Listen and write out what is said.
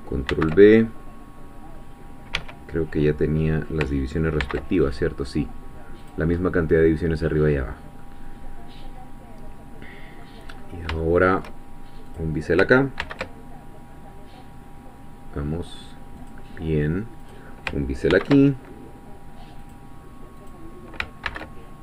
Control B. Creo que ya tenía las divisiones respectivas, ¿cierto? Sí, la misma cantidad de divisiones arriba y abajo. Y ahora un bisel acá. Vamos bien, un bisel aquí.